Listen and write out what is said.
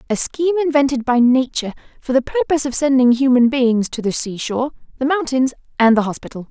a scheme invented by nature for the purpose of sending human beings to the seashore, the mountains, and the hospital.